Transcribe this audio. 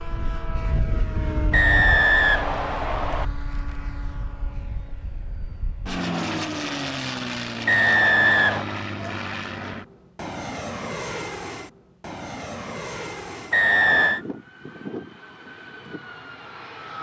(no speech)